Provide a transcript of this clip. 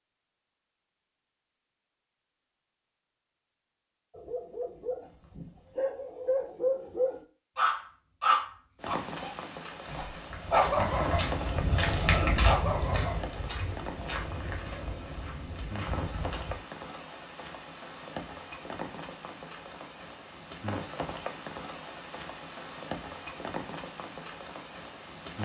(no speech)